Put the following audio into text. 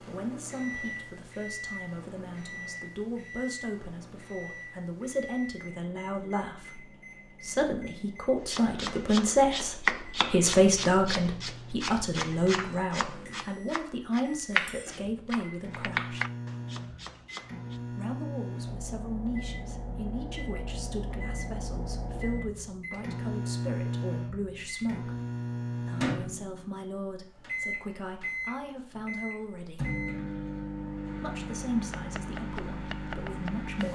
When the sun peeped for the first time over the mountains, the door burst open as before, and the wizard entered with a loud laugh. Suddenly he caught sight of the princess. His face darkened, he uttered a low growl, and one of the iron circlets gave way with a crash. Round the walls were several niches, in each of which stood glass vessels filled with some bright-coloured spirit or bluish smoke. "Calm yourself, my lord," said Quickeye. "I have found her already." Much the same size as the upper one, but with much more